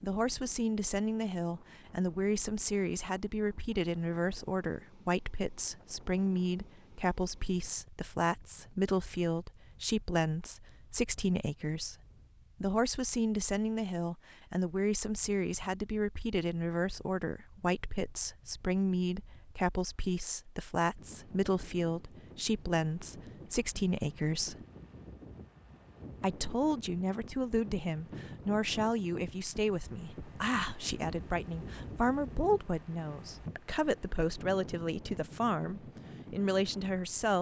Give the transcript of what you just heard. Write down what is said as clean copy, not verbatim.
The horse was seen descending the hill, and the wearisome series had to be repeated in reverse order: White Pits, Spring Mead, Capel's Piece, The Flats, Middlefield, Sheeplands, 16 acres. The horse was seen descending the hill, and the wearisome series had to be repeated in reverse order: White Pits, Spring Mead, Capel's Piece, The Flats, Middlefield, Sheeplands, 16 acres. I told you never to allude to him, nor shall you if you stay with me. Ah," she added, brightening, "Farmer Boldwood knows." Covet the post relatively to the farm. In relation to herself,